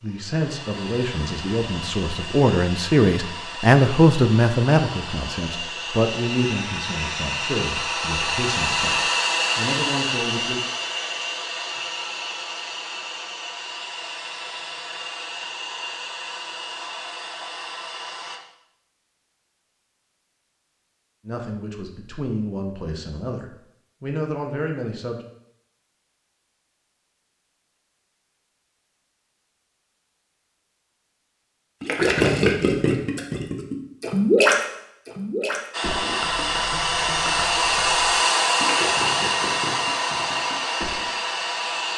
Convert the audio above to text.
The sense of relations is the ultimate source of order and series, and a host of mathematical concepts, but we need them concern ourselves further with business stuff. Another one for the nothing which was between one place and another. We know that on very many subjects,